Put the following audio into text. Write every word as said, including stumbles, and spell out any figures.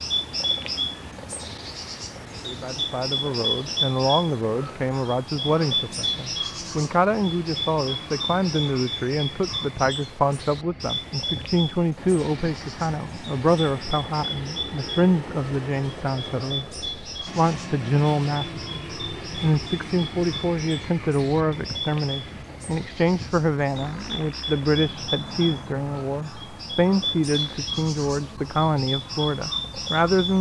By the side of a road, and along the road came a Raja's wedding procession. When Kara and Guja saw this, they climbed into the tree and took the tiger's pawn shell with them. In sixteen twenty-two, Ope Kisano, a brother of Powhatan, the friend of the Jamestown settlers, launched a general massacre. And in sixteen forty-four, he attempted a war of extermination. In exchange for Havana, which the British had seized during the war, Spain ceded to King George the colony of Florida. Rather than